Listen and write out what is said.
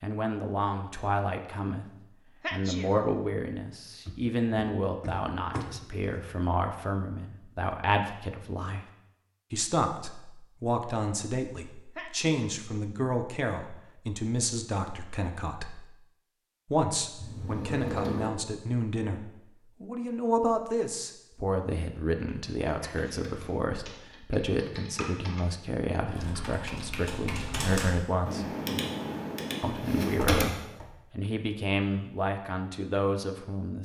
And when the long twilight cometh, and the mortal weariness, even then wilt thou not disappear from our firmament, thou advocate of life. He stopped, walked on sedately, changed from the girl Carol into Mrs. Dr. Kennicott. Once, when Kennicott announced at noon dinner, "What do you know about this?" For they had ridden to the outskirts of the forest, Pedgift considered he must carry out his instructions strictly, and return at once. And he became like unto those of whom the